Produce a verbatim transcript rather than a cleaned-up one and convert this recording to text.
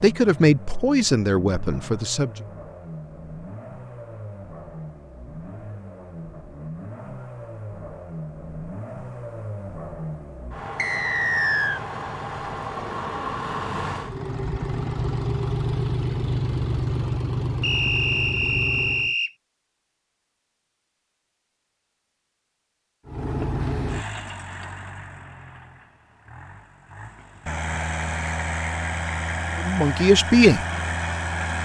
They could have made poison their weapon for the subject. Monkeyish being.